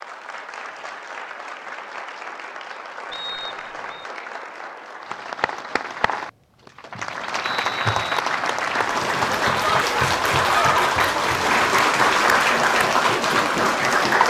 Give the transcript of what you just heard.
(no speech)